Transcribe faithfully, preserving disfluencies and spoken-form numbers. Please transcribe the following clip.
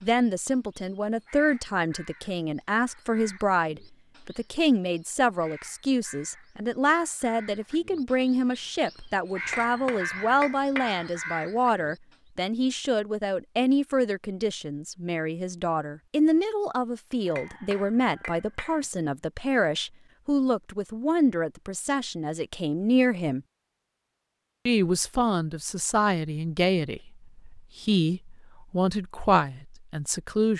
Then the simpleton went a third time to the king and asked for his bride. But the king made several excuses, and at last said that if he could bring him a ship that would travel as well by land as by water, then he should, without any further conditions, marry his daughter. In the middle of a field they were met by the parson of the parish, who looked with wonder at the procession as it came near him. She was fond of society and gaiety. He wanted quiet and seclusion.